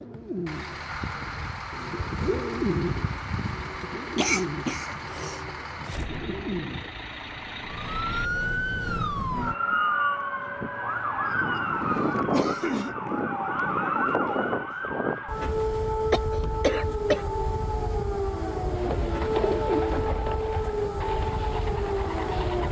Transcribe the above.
(no speech)